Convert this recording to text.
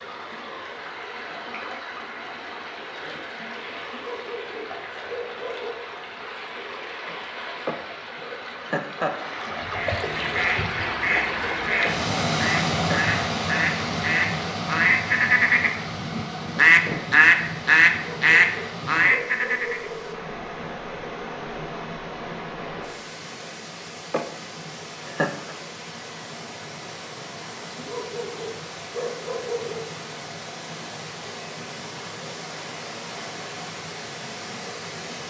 (no speech)